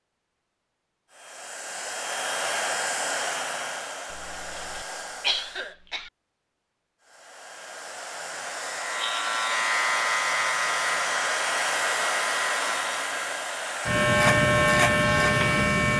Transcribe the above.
(no speech)